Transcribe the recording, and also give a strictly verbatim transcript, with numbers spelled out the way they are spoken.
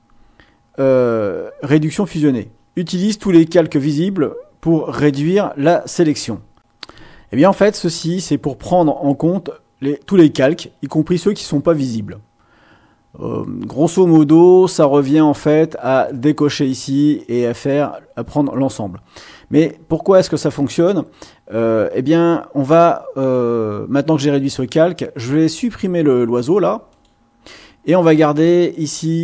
euh, réduction fusionnée. Utilise tous les calques visibles pour réduire la sélection. Eh bien en fait, ceci c'est pour prendre en compte les, tous les calques, y compris ceux qui ne sont pas visibles. Euh, grosso modo, ça revient en fait à décocher ici et à faire, à prendre l'ensemble. Mais pourquoi est-ce que ça fonctionne? euh, Eh bien, on va euh, maintenant que j'ai réduit ce calque, je vais supprimer le, l'oiseau là, et on va garder ici